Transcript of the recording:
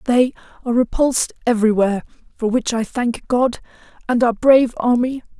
They are repulsed everywhere, for which I thank God and our brave army